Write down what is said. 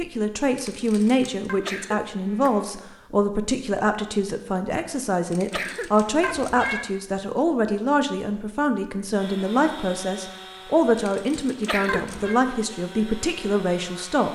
particular traits of human nature which its action involves, or the particular aptitudes that find exercise in it, are traits or aptitudes that are already largely and profoundly concerned in the life process, or that are intimately bound up with the life history of the particular racial stock.